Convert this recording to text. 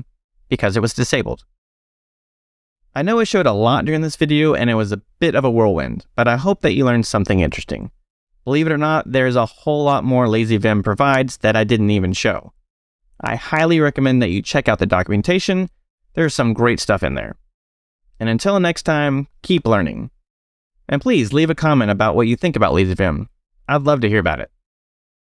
because it was disabled. I know I showed a lot during this video and it was a bit of a whirlwind, but I hope that you learned something interesting. Believe it or not, there's a whole lot more LazyVim provides that I didn't even show. I highly recommend that you check out the documentation. There's some great stuff in there. And until next time, keep learning. And please leave a comment about what you think about LazyVim. I'd love to hear about it.